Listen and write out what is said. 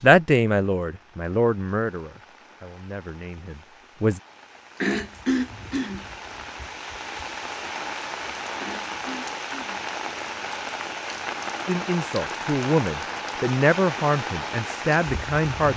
That day, my lord murderer, I will never name him, was an insult to a woman that never harmed him and stabbed the kind heart